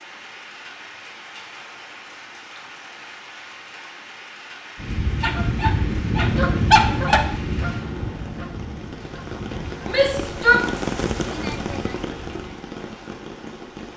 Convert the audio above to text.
Mr.